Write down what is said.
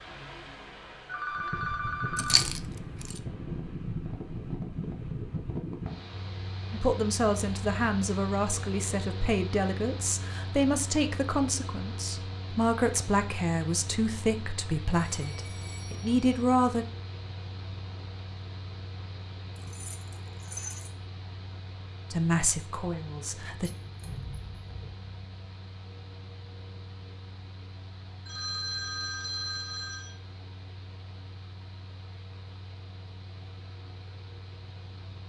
Put themselves into the hands of a rascally set of paid delegates, they must take the consequence. Margaret's black hair was too thick to be plaited. It needed rather... to massive coils that...